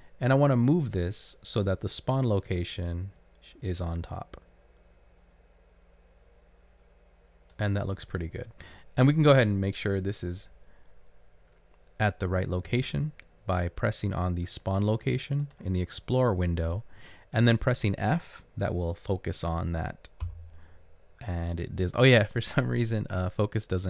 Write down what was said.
And I want to move this so that the spawn location is on top. And that looks pretty good. And we can go ahead and make sure this is at the right location by pressing on the spawn location in the Explorer window and then pressing F. That will focus on that. And it does. Oh yeah, for some reason focus doesn't